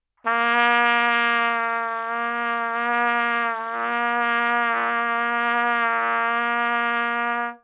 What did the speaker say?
(no speech)